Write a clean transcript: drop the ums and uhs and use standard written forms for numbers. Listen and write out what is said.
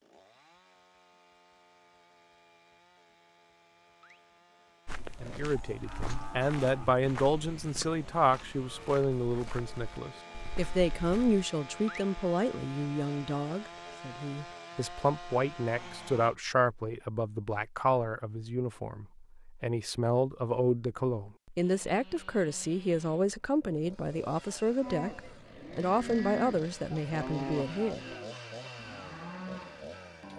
and irritated him, and that by indulgence in silly talk she was spoiling the little Prince Nicholas. "If they come, you shall treat them politely, you young dog," said he. His plump white neck stood out sharply above the black collar of his uniform, and he smelled of eau de cologne. In this act of courtesy he is always accompanied by the officer of the deck, and often by others that may happen to be at hand.